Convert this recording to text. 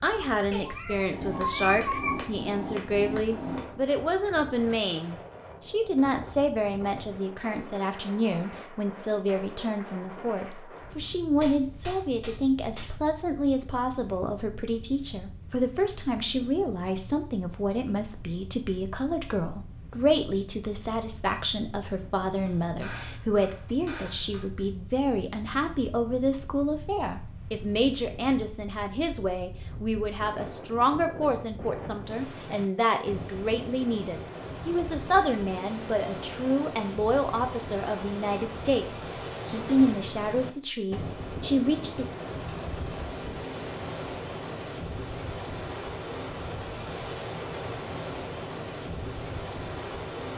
"I had an experience with a shark," he answered gravely, "but it wasn't up in Maine." She did not say very much of the occurrence that afternoon when Sylvia returned from the fort, for she wanted Sylvia to think as pleasantly as possible of her pretty teacher. For the first time she realized something of what it must be to be a colored girl, greatly to the satisfaction of her father and mother, who had feared that she would be very unhappy over this school affair. "If Major Anderson had his way, we would have a stronger force in Fort Sumter, and that is greatly needed." He was a Southern man, but a true and loyal officer of the United States. Keeping in the shadow of the trees, she reached the